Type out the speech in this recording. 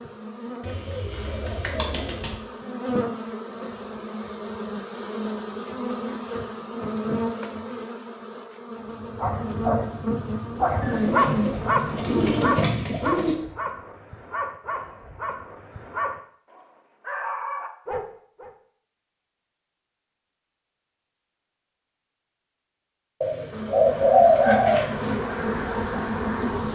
(no speech)